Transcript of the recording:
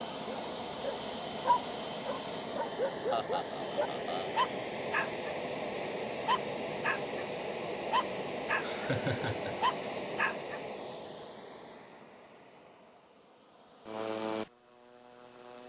(no speech)